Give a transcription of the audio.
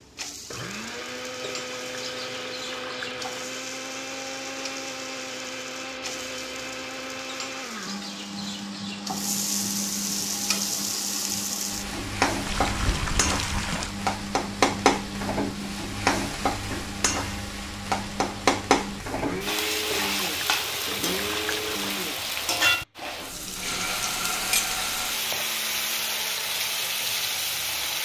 (no speech)